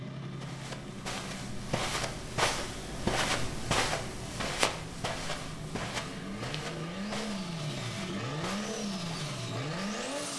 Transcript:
(no speech)